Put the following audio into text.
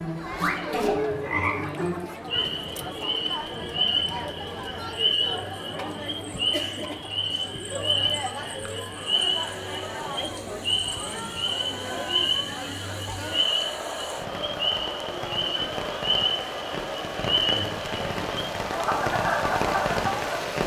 (no speech)